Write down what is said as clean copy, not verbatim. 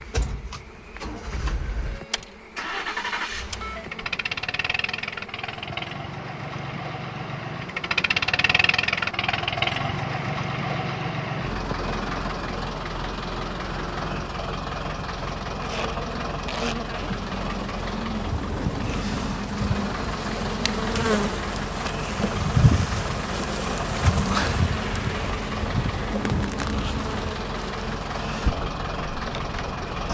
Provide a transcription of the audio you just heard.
(no speech)